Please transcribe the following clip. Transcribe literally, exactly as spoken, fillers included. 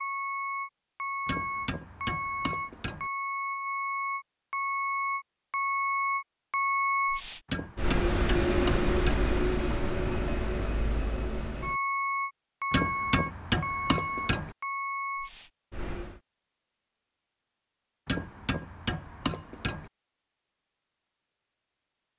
(no speech)